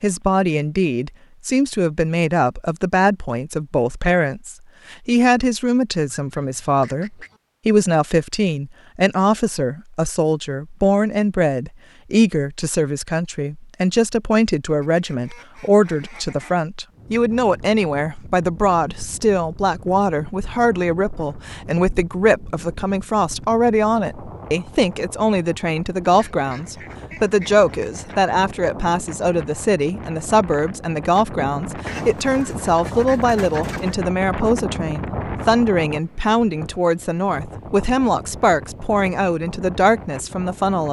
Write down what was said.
His body, indeed, seems to have been made up of the bad points of both parents. He had his rheumatism from his father. He was now 15, an officer, a soldier, born and bred, eager to serve his country, and just appointed to a regiment, ordered to the front. You would know it anywhere, by the broad, still, black water, with hardly a ripple, and with the grip of the coming frost already on it. I think it's only the train to the golf grounds. But the joke is that after it passes out of the city, and the suburbs, and the golf grounds, it turns itself little by little into the Mariposa train, thundering and pounding towards the north, with hemlock sparks pouring out into the darkness from the funnel